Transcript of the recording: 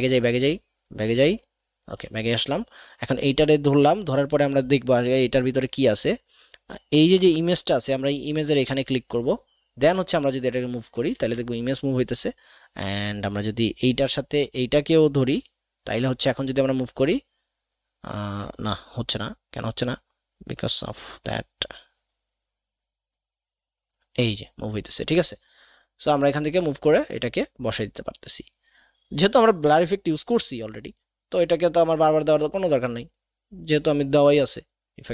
ব্যাগে যাই ওকে ব্যাগে আসলাম এখন এইটারে ধরলাম ধরার পরে আমরা দেখব এটার ভিতরে কি আছে এই যে ইমেজটা আছে আমরা এই ইমেজের এখানে ক্লিক করব দেন হচ্ছে আমরা যদি এটাকে মুভ করি তাহলে দেখব ইমেজ মুভ হইতেছে এন্ড আমরা যদি এইটার সাথে এইটাকেও ধরি তাইলে হচ্ছে এখন যদি আমরা মুভ করি না হচ্ছে না কেন হচ্ছে না বিকজ অফ দ্যাট এই যে মুভ হইতেছে ঠিক আছে সো আমরা এখান থেকে মুভ করে এটাকে বসাই দিতে পারতেছি যেহেতু আমরা ব্লার ইফেক্ট ইউজ করছি অলরেডি তো এটাকে তো আমার বারবার দেওয়ার কোনো দরকার নাই যেহেতু আমি দেওয়াই আছে